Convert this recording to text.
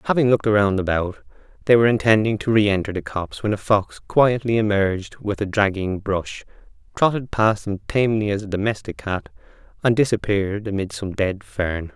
Having looked around about, they were intending to re-enter the copse when a fox quietly emerged with a dragging brush, trotted past them tamely as a domestic cat, and disappeared amid some dead fern.